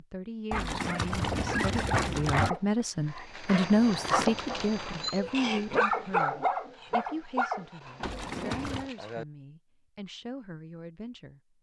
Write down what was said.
30 years Marty has studied the art of medicine and knows the secret gift of every root and herb. If you hasten to her, bearing letters from me, and show her your adventure,